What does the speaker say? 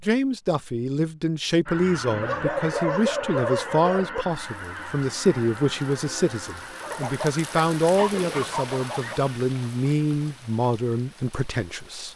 James Duffy lived in Chapelizod because he wished to live as far as possible from the city of which he was a citizen, and because he found all the other suburbs of Dublin mean, modern, and pretentious.